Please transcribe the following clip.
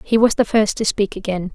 He was the first to speak again.